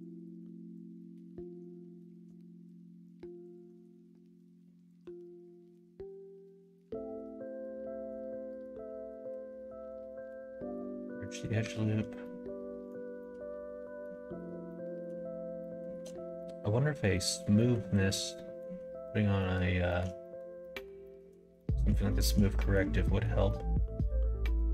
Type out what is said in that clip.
Merge the edge loop. I wonder if a smoothness, putting on a something like a smooth corrective would help.